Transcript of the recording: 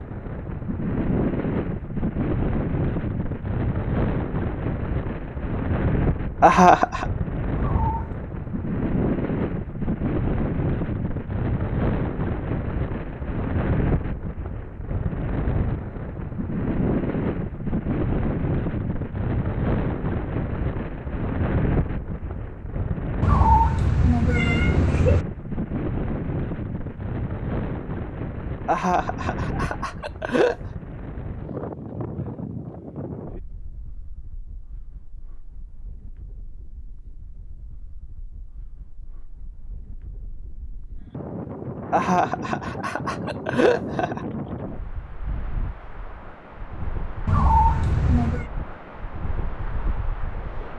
(no speech)